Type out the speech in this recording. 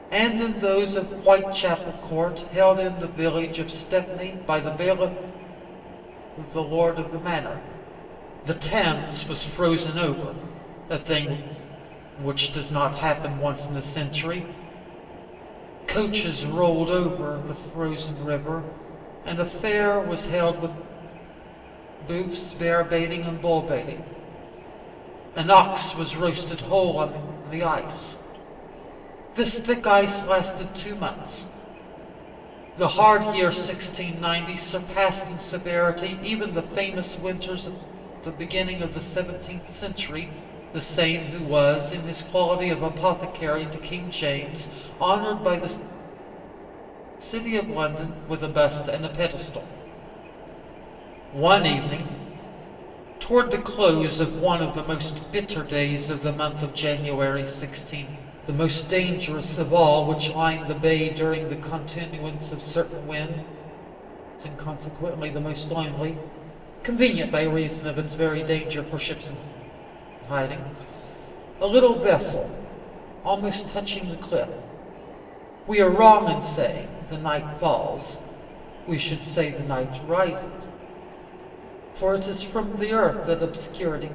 and in those of Whitechapel Court, held in the village of Stepney by the bailiff, the lord of the manor. The Thames was frozen over, a thing which does not happen once in a century. Coaches rolled over the frozen river, and a fair was held with booths, bear baiting, and bull baiting. An ox was roasted whole on the ice. This thick ice lasted 2 months. The hard year 1690 surpassed in severity even the famous winters of the beginning of the 17th century. The same who was, in his quality of apothecary to King James, honoured by the city of London with a bust and a pedestal. One evening, toward the close of one of the most bitter days of the month of January 16, the most dangerous of all which lined the bay during the continuance of certain wind, and consequently the most lonely, convenient by reason of its very danger for ships in hiding, a little vessel, almost touching the cliff. We are wrong in saying the night falls. We should say the night rises. For it is from the earth that obscurity